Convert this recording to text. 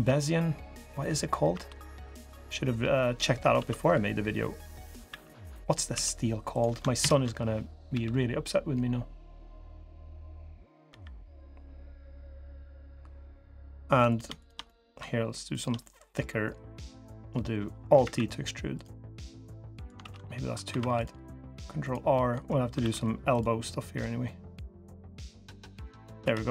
Bayesian, what is it called? Should have checked that out before I made the video. What's the steel called? My son is gonna be really upset with me now. And here, let's do some thicker. We'll do Alt-T to extrude. Maybe that's too wide. Control-R. We'll have to do some elbow stuff here anyway. There we go.